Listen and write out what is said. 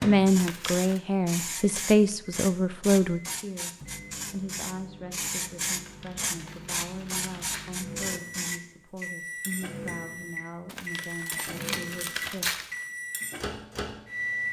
The man had gray hair. His face was overflowed with tears, and his eyes rested with an expression of devouring love on her whom he supported, and whose brow he now and again said he would kiss.